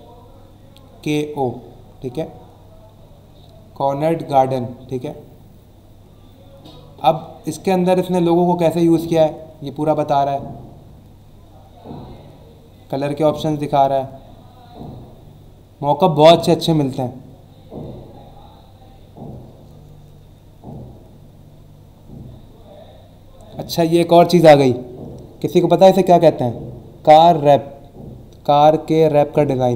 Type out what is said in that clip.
KO, ठीक है, cornered garden, ठीक है। अब इसके अंदर इसने लोगों को कैसे यूज़ किया है ये पूरा बता रहा है, कलर के ऑप्शंस दिखा रहा है, मॉकअप बहुत अच्छे मिलते हैं। अच्छा, ये एक और चीज़ आ गई, किसी को पता है इसे क्या कहते हैं? कार रैप, कार के रैप का डिज़ाइन।